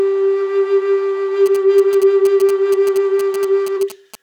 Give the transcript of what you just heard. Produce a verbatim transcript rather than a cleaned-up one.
(no speech)